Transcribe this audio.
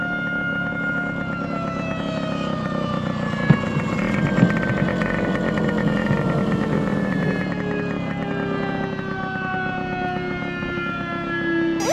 (no speech)